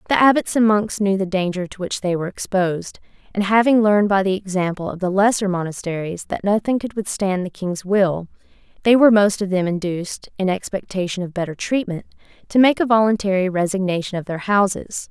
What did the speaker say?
The abbots and monks knew the danger to which they were exposed, and having learned by the example of the lesser monasteries that nothing could withstand the king's will, they were most of them induced, in expectation of better treatment, to make a voluntary resignation of their houses.